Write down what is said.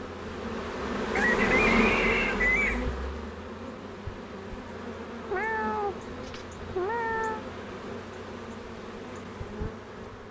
Meow. Meow.